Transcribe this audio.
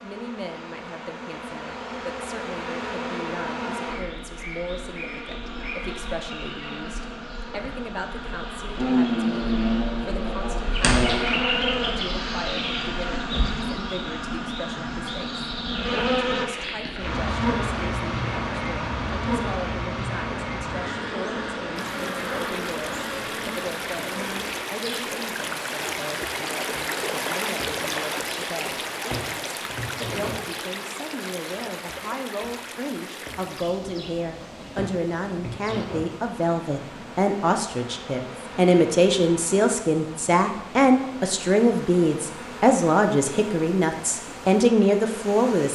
Many men might have been handsomer, but certainly there could be none whose appearance was more significant, if the expression may be used. Everything about the Count seemed to have its meaning, for the constant which he had acquired had given ease and vigor to the expression of his face. But it was the most trifling gesture scarcely he understood, and his follow him with his eyes and stretched forth his hands towards the open door. At the door said, "I wish anything," said Dorothy became suddenly aware of a high rolled fringe of golden hair under a nodding canopy of velvet and ostrich tips, an imitation sealskin sack, and a string of beads as large as hickory nuts, ending near the floor with a